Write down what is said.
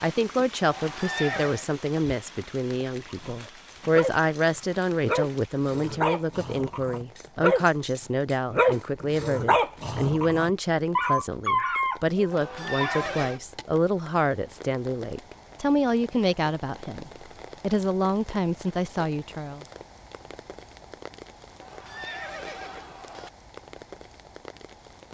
I think Lord Chelford perceived there was something amiss between the young people, for his eye rested on Rachel with a momentary look of inquiry, unconscious no doubt, and quickly averted, and he went on chatting pleasantly. But he looked, once or twice, a little hard at Stanley Lake. "Tell me all you can make out about him. It is a long time since I saw you, Charles."